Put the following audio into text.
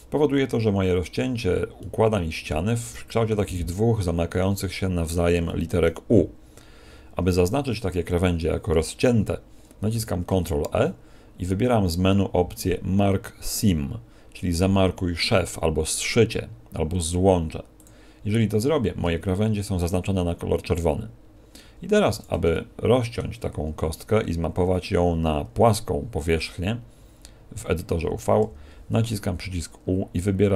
Powoduje to, że moje rozcięcie układa mi ściany w kształcie takich dwóch zamykających się nawzajem literek U. Aby zaznaczyć takie krawędzie jako rozcięte, naciskam Ctrl-E i wybieram z menu opcję Mark Seam, czyli zamarkuj szef, albo zszycie, albo złącze. Jeżeli to zrobię, moje krawędzie są zaznaczone na kolor czerwony. I teraz, aby rozciąć taką kostkę i zmapować ją na płaską powierzchnię w edytorze UV, naciskam przycisk U i wybieram